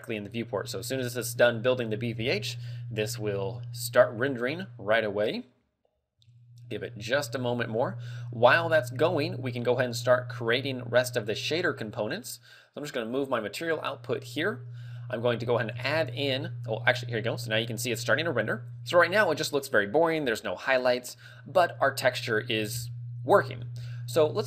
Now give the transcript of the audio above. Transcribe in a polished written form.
in the viewport. So as soon as it's done building the BVH, this will start rendering right away. Give it just a moment more. While that's going, we can go ahead and start creating rest of the shader components. So I'm just going to move my material output here. I'm going to go ahead and add in, oh, actually, here you go. So now you can see it's starting to render. So right now it just looks very boring. There's no highlights, but our texture is working. So let's